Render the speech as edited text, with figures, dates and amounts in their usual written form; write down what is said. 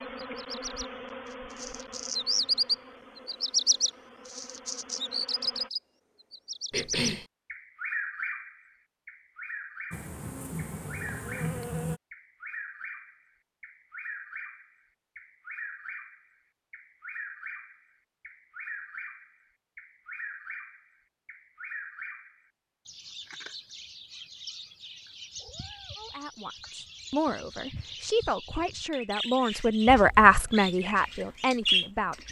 At once. Moreover, she felt quite sure that Lawrence would never ask Maggie Hatfield anything about it.